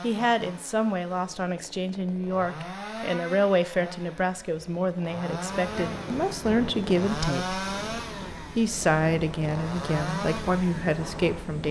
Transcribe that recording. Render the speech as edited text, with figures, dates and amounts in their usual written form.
He had in some way lost on exchange in New York, and the railway fare to Nebraska was more than they had expected. He must learn to give and take. He sighed again and again, like one who had escaped from danger.